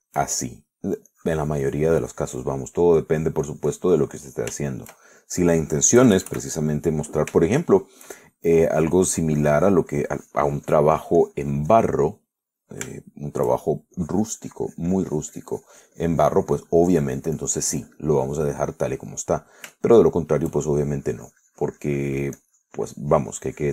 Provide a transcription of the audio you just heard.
así. En la mayoría de los casos, vamos, todo depende, por supuesto, de lo que se esté haciendo. Si la intención es precisamente mostrar, por ejemplo, algo similar a un trabajo en barro, un trabajo rústico, muy rústico, en barro, pues obviamente entonces sí, lo vamos a dejar tal y como está. Pero de lo contrario, pues obviamente no, porque, pues vamos, que hay que